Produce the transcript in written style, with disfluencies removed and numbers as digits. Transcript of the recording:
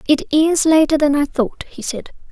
"It is later than I thought," he said.